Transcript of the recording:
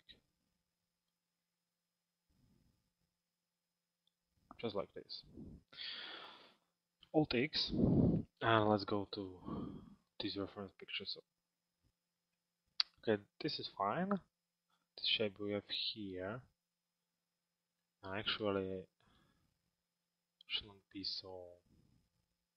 just like this. Alt X, and let's go to this reference picture. So, okay, this is fine. This shape we have here, and actually shouldn't be so